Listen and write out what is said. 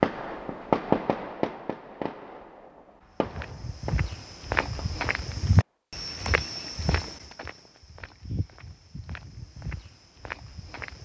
(no speech)